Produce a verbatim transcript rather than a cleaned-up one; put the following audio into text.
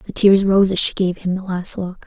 The tears rose as she gave him the last look.